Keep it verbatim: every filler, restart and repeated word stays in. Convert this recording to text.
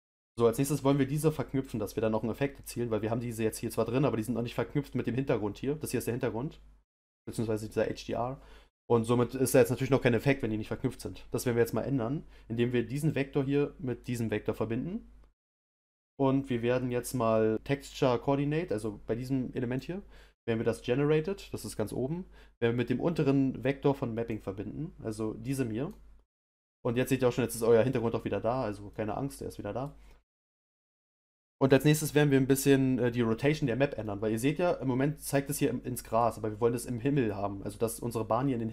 So, als nächstes wollen wir diese verknüpfen, dass wir dann noch einen Effekt erzielen, weil wir haben diese jetzt hier zwar drin, aber die sind noch nicht verknüpft mit dem Hintergrund hier. Das hier ist der Hintergrund, beziehungsweise dieser H D R. Und somit ist da jetzt natürlich noch kein Effekt, wenn die nicht verknüpft sind. Das werden wir jetzt mal ändern, indem wir diesen Vektor hier mit diesem Vektor verbinden. Und wir werden jetzt mal Texture Coordinate, also bei diesem Element hier, werden wir das Generated, das ist ganz oben, werden wir mit dem unteren Vektor von Mapping verbinden, also diesem hier. Und jetzt seht ihr auch schon, jetzt ist euer Hintergrund auch wieder da, also keine Angst, der ist wieder da. Und als nächstes werden wir ein bisschen äh, die Rotation der Map ändern, weil ihr seht ja, im Moment zeigt es hier im, ins Gras, aber wir wollen das im Himmel haben, also dass unsere Bahn hier in den